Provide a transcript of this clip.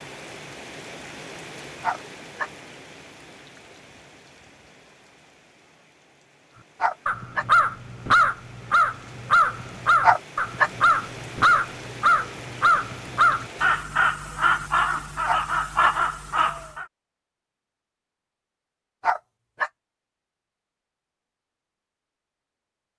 (no speech)